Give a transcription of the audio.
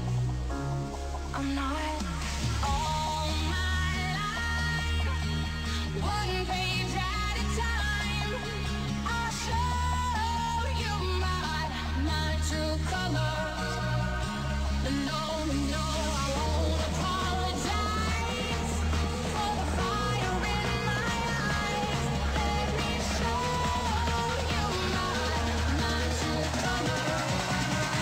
I'm not all my life, one page at a time. I'll show you my true colors. No, I won't apologize for the fire in my eyes. Let me show you my true colors.